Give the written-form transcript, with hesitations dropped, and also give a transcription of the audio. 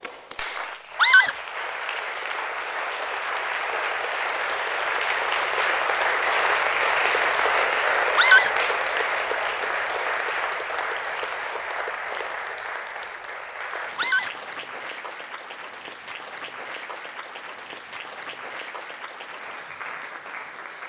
(no speech)